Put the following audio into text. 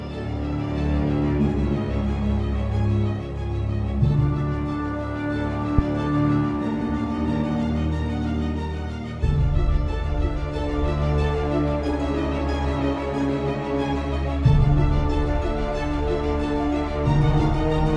(no speech)